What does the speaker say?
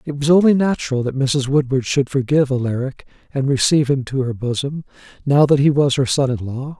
It was only natural that Mrs. Woodward should forgive Alaric and receive him to her bosom, now that he was her son-in-law.